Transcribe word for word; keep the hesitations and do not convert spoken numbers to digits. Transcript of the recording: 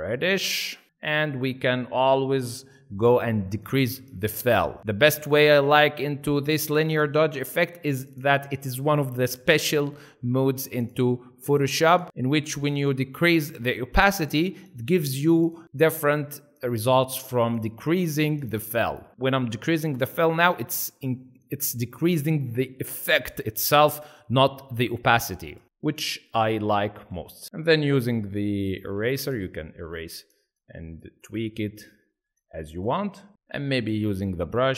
reddish, and we can always go and decrease the fill. The best way I like into this linear dodge effect is that it is one of the special modes into Photoshop, in which when you decrease the opacity, it gives you different results from decreasing the fill. When I'm decreasing the fill now, it's in, it's decreasing the effect itself, not the opacity, which I like most. And then using the eraser, you can erase and tweak it as you want, and maybe using the brush